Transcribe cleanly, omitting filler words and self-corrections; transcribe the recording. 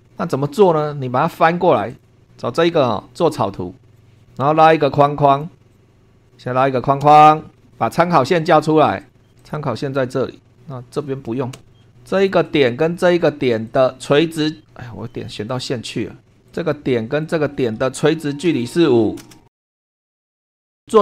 那怎么做呢？你把它翻过来，找这一个哦，做草图，然后拉一个框框，先拉一个框框，把参考线叫出来，参考线在这里，那这边不用。这一个点跟这一个点的垂直，哎呀，我点选到线去了。这个点跟这个点的垂直距离是5。